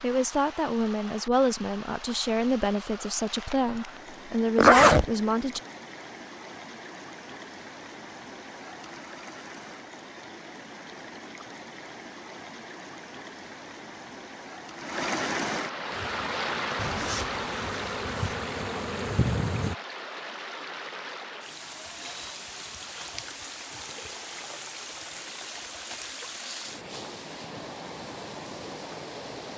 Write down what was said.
It was thought that women as well as men ought to share in the benefits of such a plan, and the result was Monticello.